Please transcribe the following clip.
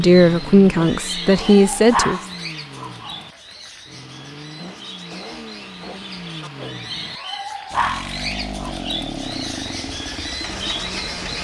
deer of a quincunx that he is said to.